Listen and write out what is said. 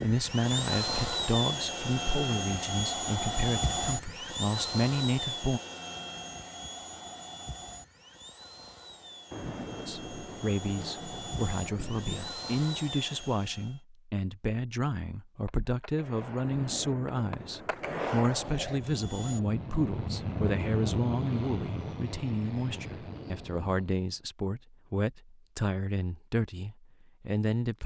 In this manner I have kept dogs from the polar regions in comparative comfort, whilst many native-born rabies or hydrophobia. Injudicious washing and bad drying are productive of running sore eyes, more especially visible in white poodles, where the hair is long and woolly, retaining the moisture. After a hard day's sport, wet, tired, and dirty, and then